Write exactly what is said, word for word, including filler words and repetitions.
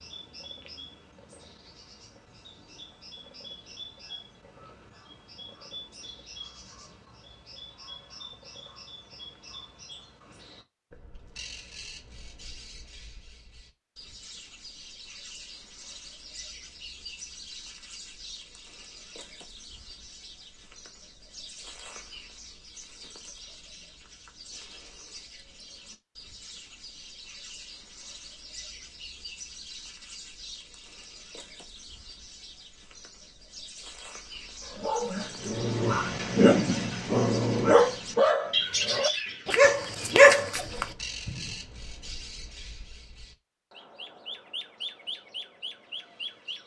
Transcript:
(no speech)